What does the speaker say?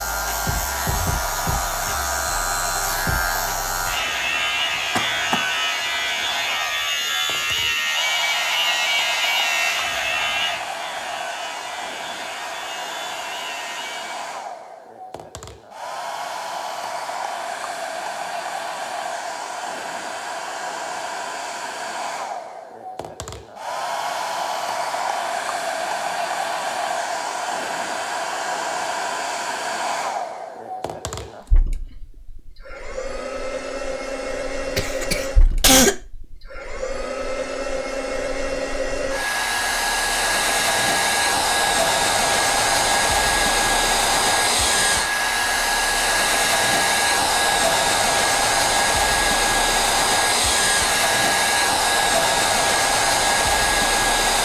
(no speech)